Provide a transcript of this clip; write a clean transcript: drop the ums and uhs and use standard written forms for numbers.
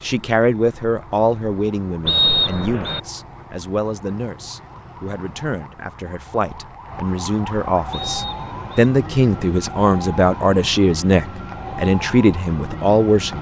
She carried with her all her waiting women and eunuchs, as well as the nurse, who had returned after her flight, and resumed her office. Then the king threw his arms about Ardashir's neck and entreated him with all worship